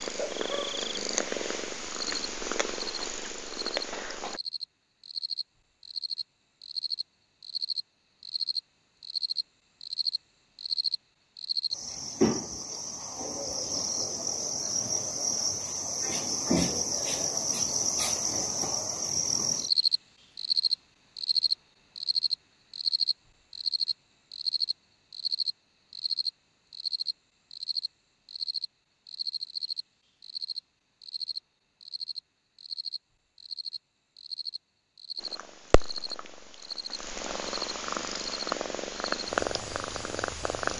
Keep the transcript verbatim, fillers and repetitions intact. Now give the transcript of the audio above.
(no speech)